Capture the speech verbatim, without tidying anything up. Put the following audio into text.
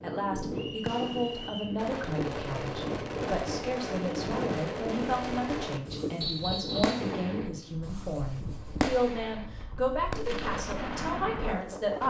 At last he got a hold of another kind of cabbage, but scarcely had swallowed it when he felt another change, and he once more regained his human form. "The old man, go back to the castle and tell my parents that